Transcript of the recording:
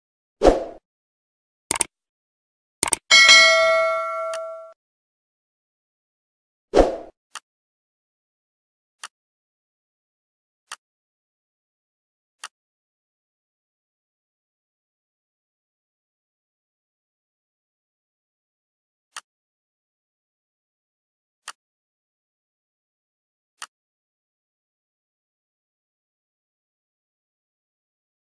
(no speech)